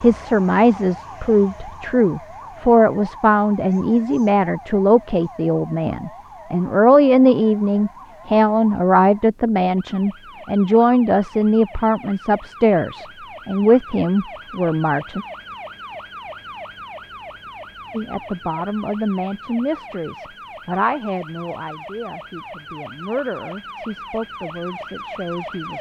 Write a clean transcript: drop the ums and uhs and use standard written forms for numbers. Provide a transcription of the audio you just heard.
His surmises proved true, for it was found an easy matter to locate the old man, and early in the evening Helen arrived at the mansion and joined us in the apartments upstairs, and with him were Martin. At the bottom of the mansion mysteries, but I had no idea he could be a murderer. He spoke the words that shows he was